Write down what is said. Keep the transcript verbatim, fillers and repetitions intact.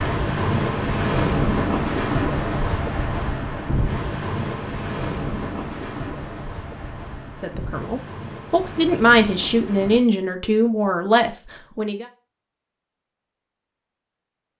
said the colonel. Folks didn't mind his shooting an Injun or two, more or less, when he got